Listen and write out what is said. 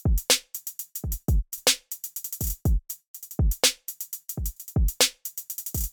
(no speech)